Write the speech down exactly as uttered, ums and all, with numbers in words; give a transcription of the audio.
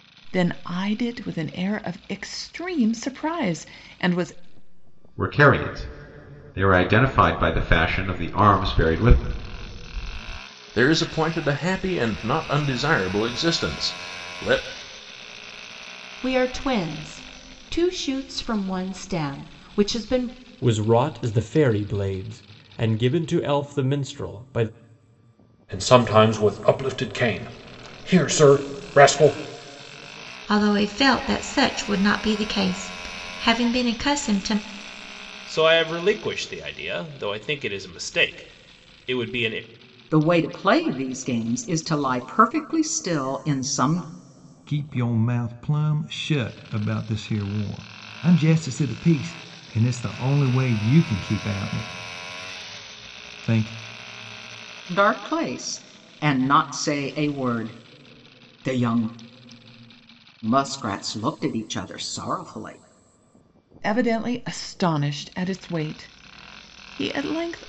then eyed it with an air of extreme surprise, and was... were Carians. They were identified by the fashion of the arms buried with them. There is appointed a happy and not undesirable existence. Let... We are twins, two shoots from one stem, which has been... was wrought as the fairy blades, and given to Elf the minstrel by... and sometimes with uplifted cane. Here, sir, rascal. Although he felt that such would not be the case, having been accustomed to... So I have relinquished the idea, though I think it is a mistake. It would be an... The way to play these games is to lie perfectly still in some... Keep your mouth plumb shut about this here war. I'm justice of the peace, and it's the only way you can keep out of it. Think. Dark place, and not say a word. The young muskrats looked at each other sorrowfully, evidently astonished at its weight. He at length